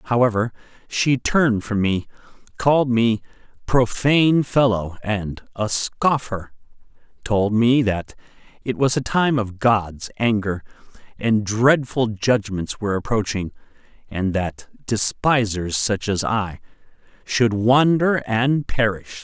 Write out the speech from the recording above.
However, she turned from me, called me profane fellow and a scoffer, told me that it was a time of God's anger, and dreadful judgments were approaching, and that despisers such as I should wander and perish.